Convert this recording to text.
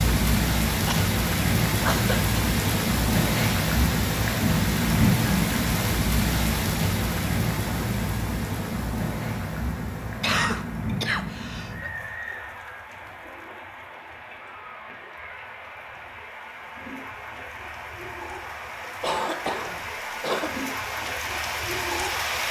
(no speech)